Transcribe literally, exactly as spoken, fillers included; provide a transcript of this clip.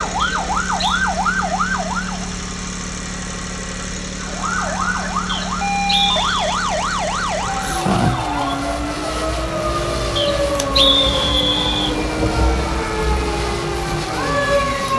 (no speech)